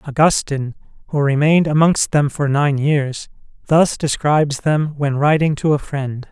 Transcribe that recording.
Augustine, who remained amongst them for 9 years, thus describes them when writing to a friend.